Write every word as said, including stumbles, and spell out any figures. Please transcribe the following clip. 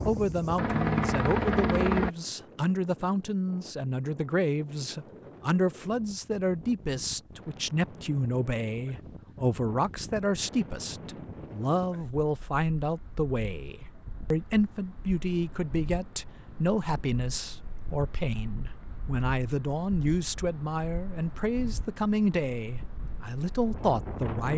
Over the mountains and over the waves, under the fountains and under the graves, under floods that are deepest which Neptune obey, over rocks that are steepest, Love will find out the way, where infant beauty could beget no happiness or pain. When I the dawn used to admire and praise the coming day, I little thought the rising